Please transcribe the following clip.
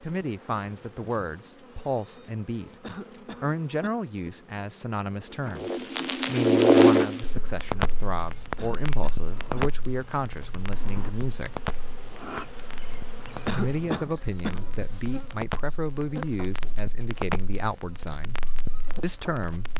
committee finds that the words pulse and beat are in general use as synonymous terms, meaning one of the succession of throbs or impulses of which we are conscious when listening to music. The committee is of opinion that beat might preferably be used as indicating the outward sign. This term